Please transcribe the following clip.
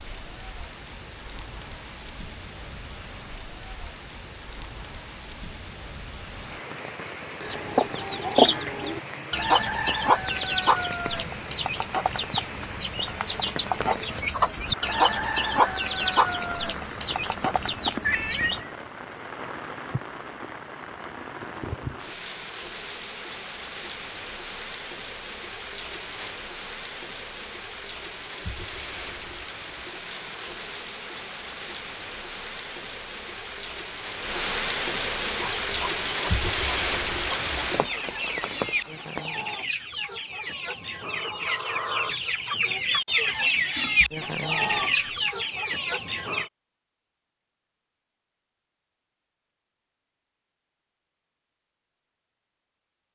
(no speech)